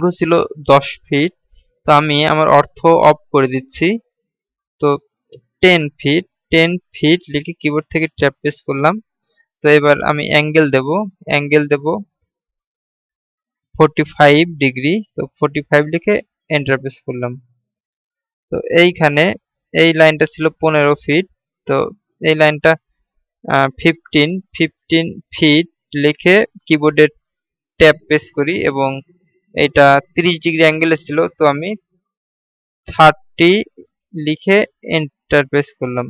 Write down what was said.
ছিল 10 ফিট। তো আমি আমার অর্থ অফ করে দিচ্ছি। তো 10 ফিট লিখে কিবোর্ড থেকে ট্যাব প্রেস করলাম। তো এবার আমি অ্যাঙ্গেল দেব 45 ডিগ্রি। তো 45 লিখে এন্টার প্রেস করলাম। তো এইখানে এই লাইনটা ছিল 15 ফিট। তো এই লাইনটা 15 ফিট লিখে কিবোর্ডের ট্যাব প্রেস করি এবং এটা 30 ডিগ্রি অ্যাঙ্গেলে ছিল। তো আমি 30 লিখে এন্টার প্রেস করলাম।